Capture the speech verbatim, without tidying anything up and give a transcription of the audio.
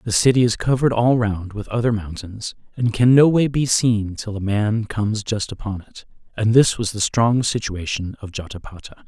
The city is covered all round with other mountains, and can no way be seen till a man comes just upon it. And this was the strong situation of Jotapata.